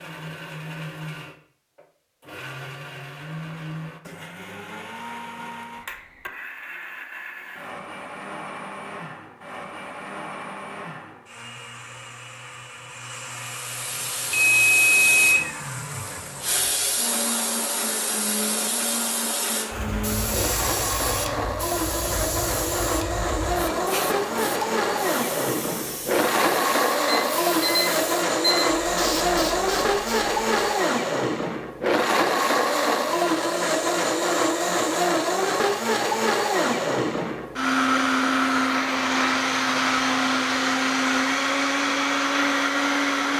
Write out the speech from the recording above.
(no speech)